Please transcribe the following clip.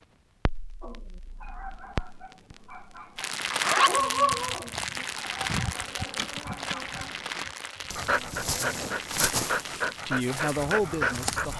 You have the whole business, the